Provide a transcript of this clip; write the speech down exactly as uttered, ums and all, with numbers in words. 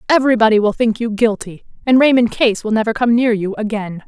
Everybody will think you guilty, and Raymond Case will never come near you again.